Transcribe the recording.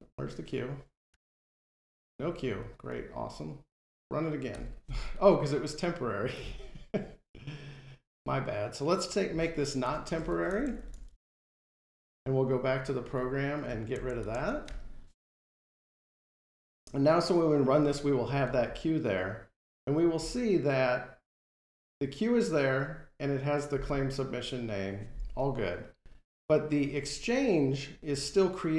Where's the Q? No Q. Great. Awesome. Run it again. Oh, because it was temporary. My bad. So let's make this not temporary. And we'll go back to the program and get rid of that. And now, so when we run this, we will have that Q there. And we will see that the Q is there and it has the claim submission name. All good. But the exchange is still created.